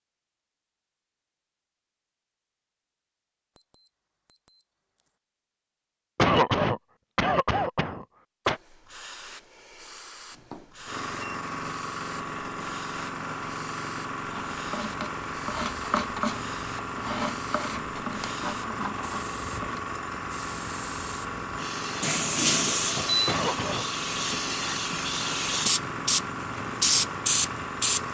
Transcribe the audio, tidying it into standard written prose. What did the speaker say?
(no speech)